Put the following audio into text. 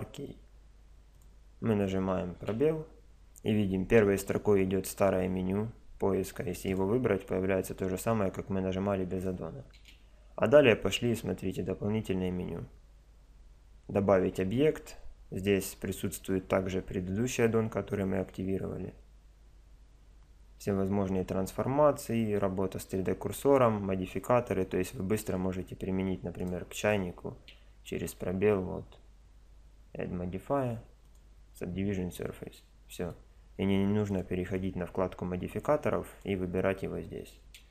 Окей. Мы нажимаем пробел и видим, первой строкой идет старое меню поиска. Если его выбрать, появляется то же самое, как мы нажимали без аддона. А далее пошли, смотрите, дополнительное меню. Добавить объект. Здесь присутствует также предыдущий аддон, который мы активировали. Всевозможные трансформации, работа с 3D-курсором, модификаторы. То есть вы быстро можете применить, например, к чайнику через пробел. Вот. Add Modifier. Subdivision Surface. Все. И не нужно переходить на вкладку модификаторов и выбирать его здесь.